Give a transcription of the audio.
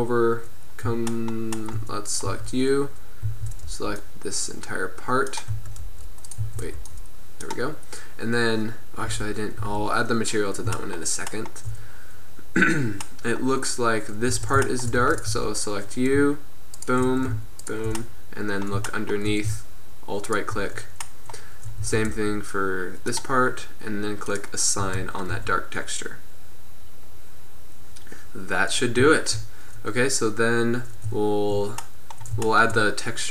let's select you, select this entire part. Wait, there we go. And then, actually I'll add the material to that one in a second. It looks like this part is dark, so I'll select you, boom, boom, and then look underneath, alt right click. Same thing for this part, and then click assign on that dark texture. That should do it. Okay, so then we'll add the texture